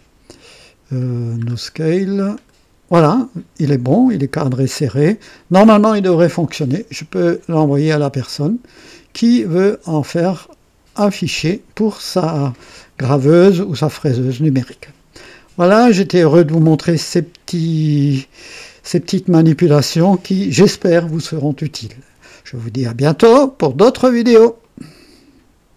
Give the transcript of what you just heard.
No scale. Voilà, il est bon, il est cadré serré. Normalement, il devrait fonctionner. Je peux l'envoyer à la personne qui veut en faire un fichier pour sa graveuse ou sa fraiseuse numérique. Voilà, j'étais heureux de vous montrer ces petites manipulations qui, j'espère, vous seront utiles. Je vous dis à bientôt pour d'autres vidéos.